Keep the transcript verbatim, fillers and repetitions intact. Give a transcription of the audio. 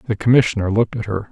The commissioner looked at her.